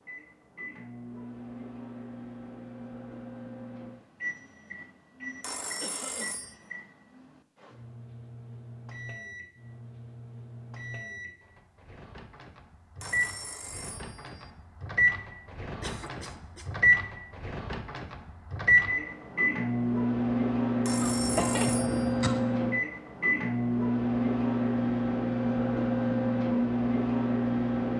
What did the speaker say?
(no speech)